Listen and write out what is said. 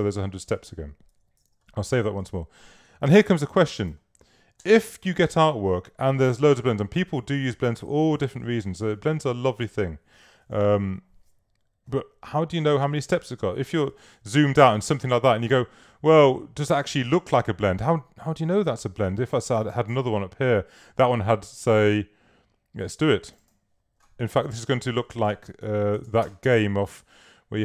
there's 100 steps again. I'll save that once more. And here comes the question. If you get artwork and there's loads of blends, and people do use blends for all different reasons, so blends are a lovely thing. But how do you know how many steps it's got? If you're zoomed out and something like that and you go, well, does it actually look like a blend? How do you know that's a blend? If I had another one up here, that one had, say, let's do it. In fact, this is going to look like that game of